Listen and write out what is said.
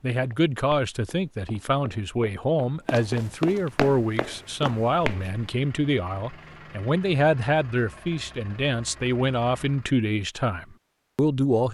They had good cause to think that he found his way home, as in 3 or 4 weeks some wild men came to the isle, and when they had had their feast and dance, they went off in 2 days' time. We'll do all